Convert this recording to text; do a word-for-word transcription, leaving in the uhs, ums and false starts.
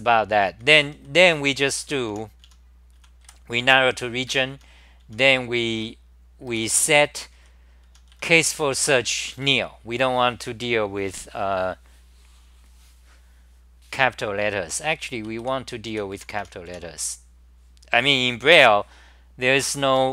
about that. Then then we just do, we narrow to region, then we we set case for search nil. We don't want to deal with uh, capital letters. Actually, we want to deal with capital letters. I mean, in Braille, there is no